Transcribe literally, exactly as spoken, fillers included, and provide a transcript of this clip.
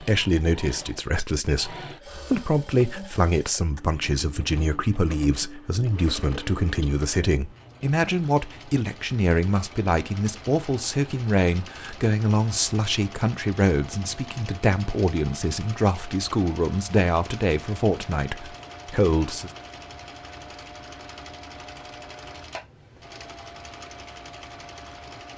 Eshley noticed its restlessness and promptly flung it some bunches of Virginia creeper leaves as an inducement to continue the sitting. "Imagine what electioneering must be like in this awful soaking rain, going along slushy country roads and speaking to damp audiences in draughty schoolrooms day after day for a fortnight. Cold..."